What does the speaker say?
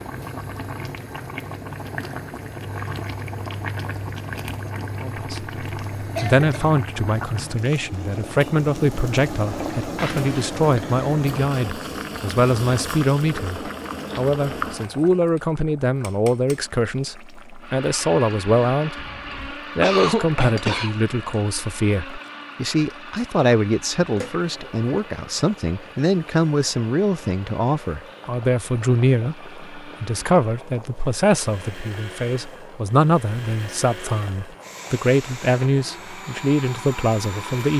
Then I found, to my consternation, that a fragment of the projectile had utterly destroyed my only guide, as well as my speedometer. However, since Wooler accompanied them on all their excursions, and as Solar was well armed, there was comparatively little cause for fear. You see, I thought I would get settled first and work out something, and then come with some real thing to offer. I therefore drew nearer, and discovered that the possessor of the breathing phase was none other than Sabthan, the great avenues which lead into the plaza from the east.